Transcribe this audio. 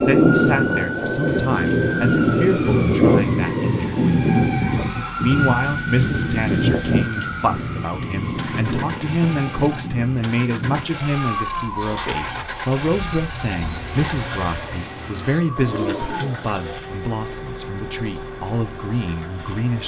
Then he sat there for some time as if fearful of trying that injury. Meanwhile Mrs. Tanager came and fussed about him, and talked to him and coaxed him and made as much of him as if he were a baby. While Rosebreast sang, Mrs. Grosbeak was very busily picking buds and blossoms from the tree, all of green or greenish